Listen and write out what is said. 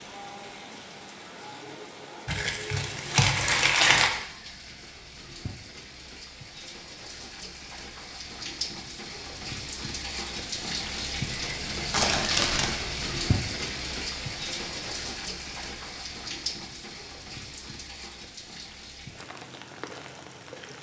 (no speech)